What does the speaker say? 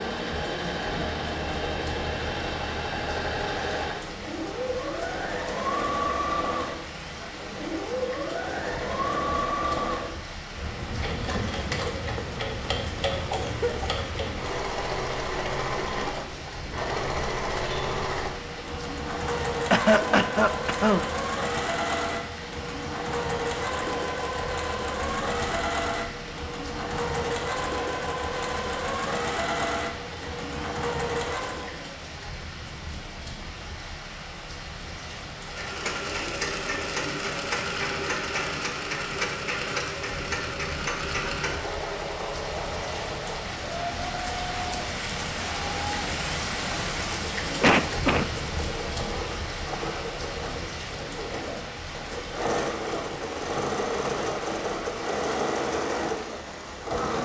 (no speech)